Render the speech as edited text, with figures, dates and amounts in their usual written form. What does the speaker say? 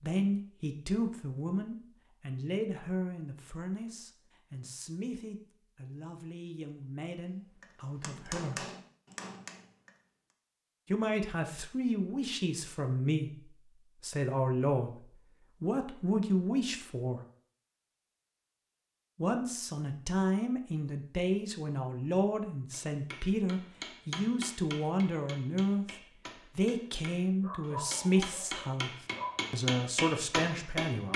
Then he took the woman and laid her in the furnace and smithed a lovely young maiden out of her. "You might have 3 wishes from me," said our Lord. "What would you wish for?" Once on a time, in the days when our Lord and St. Peter used to wander on earth, they came to a smith's house. It was a sort of Spanish patio.